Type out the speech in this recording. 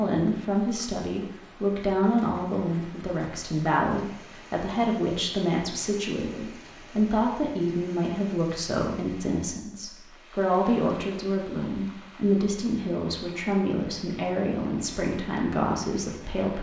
Alan, from his study, looked down on all the length of the Rexton Valley, at the head of which the manse was situated, and thought that Eden might have looked so in its innocence, for all the orchards were abloom, and the distant hills were tremulous and aerial in springtime gauzes of pale